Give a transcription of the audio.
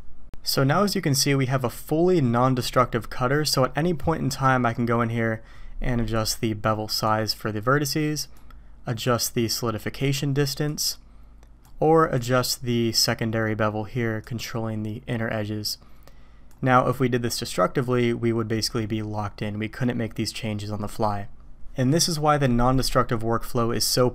So now as you can see, we have a fully non-destructive cutter, so at any point in time I can go in here and adjust the bevel size for the vertices, adjust the solidification distance, or adjust the secondary bevel here, controlling the inner edges. Now if we did this destructively, we would basically be locked in. We couldn't make these changes on the fly. And this is why the non-destructive workflow is so